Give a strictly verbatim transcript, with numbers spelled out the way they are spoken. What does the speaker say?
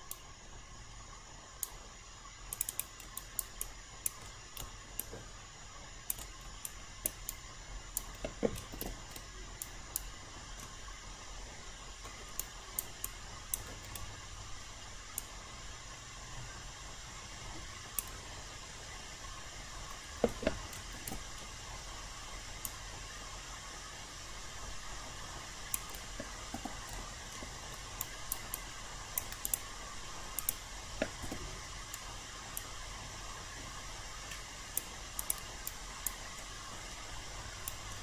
(no speech)